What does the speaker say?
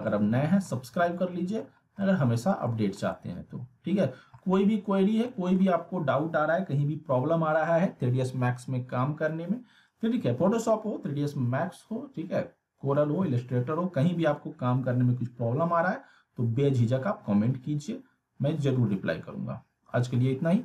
अगर आप नए हैं सब्सक्राइब कर लीजिए अगर हमेशा अपडेट चाहते हैं तो। ठीक है, कोई भी क्वेरी है, कोई भी आपको डाउट आ रहा है, कहीं भी प्रॉब्लम आ रहा है 3ds Max में काम करने में, ठीक है, फोटोशॉप हो, 3ds Max हो, ठीक है, कोरल हो, इलस्ट्रेटर हो, कहीं भी आपको काम करने में कुछ प्रॉब्लम आ रहा है तो बेझिझक आप कमेंट कीजिए, मैं जरूर रिप्लाई करूंगा। आज के लिए इतना ही।